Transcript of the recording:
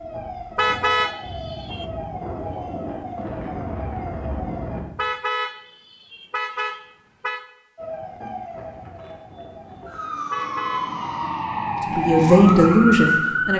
To be a vain delusion, and